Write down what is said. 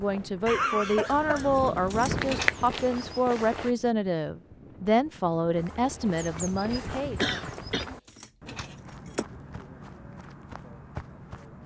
Going to vote for the Honorable Erastus Hopkins for representative. Then followed an estimate of the money paid.